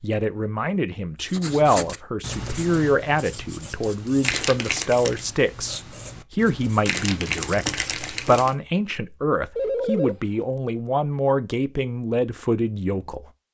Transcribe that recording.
yet it reminded him too well of her superior attitude toward rubes from the stellar Styx. Here he might be the director, but on ancient Earth he would be only one more gaping lead-footed yokel.